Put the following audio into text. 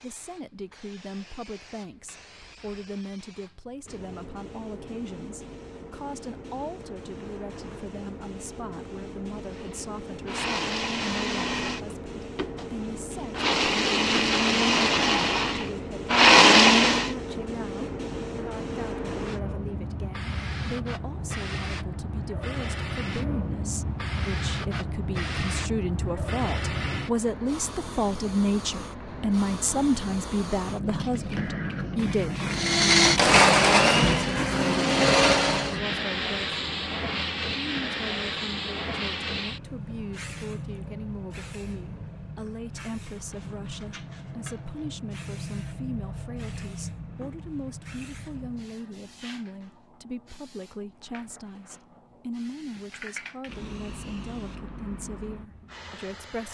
The Senate decreed them public banks, ordered the men to give place to them upon all occasions, caused an altar to be erected for them on the spot where the mother had softened herself and no longer her husband, and the sect they were also liable to be divorced for barrenness, which, if it could be construed into a fault, was at least the fault of nature, and might sometimes be that of the husband. You did. Not to abuse poor Duke any more before me, a late empress of Russia, as a punishment for some female frailties, ordered a most beautiful young lady of family to be publicly chastised, in a manner which was hardly less indelicate than severe. To express